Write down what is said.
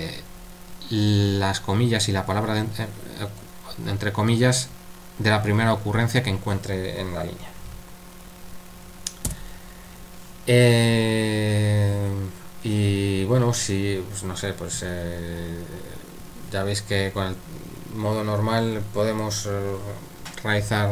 las comillas y la palabra entre comillas de la primera ocurrencia que encuentre en la línea. Y bueno, si pues no sé, pues ya veis que con el modo normal podemos realizar